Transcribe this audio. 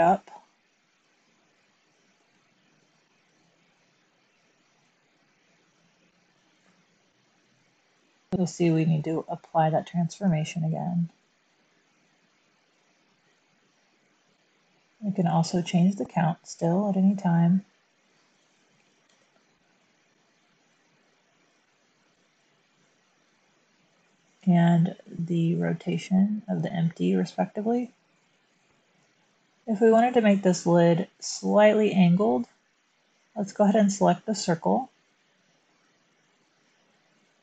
up. You'll see we need to apply that transformation again. We can also change the count still at any time. And the rotation of the empty respectively. If we wanted to make this lid slightly angled, let's go ahead and select the circle.